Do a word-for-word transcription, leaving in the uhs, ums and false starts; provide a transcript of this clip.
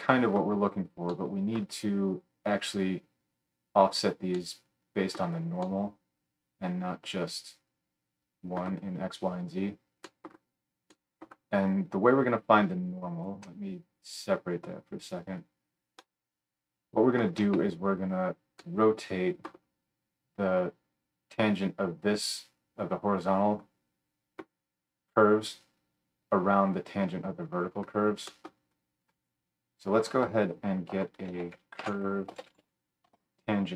kind of what we're looking for, but we need to actually offset these based on the normal and not just one in X, Y, and Z. And the way we're going to find the normal, let me separate that for a second. What we're going to do is we're going to rotate the tangent of this, of the horizontal curves around the tangent of the vertical curves. So let's go ahead and get a curve tangent